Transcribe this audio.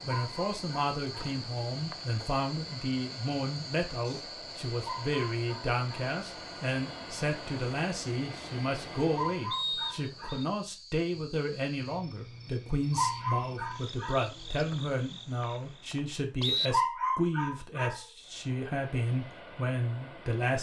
When her foster mother came home and found the moon let out, she was very downcast and said to the lassie she must go away. She could not stay with her any longer. The queen's mouth with the blood, telling her now she should be as grieved as she had been when the lassie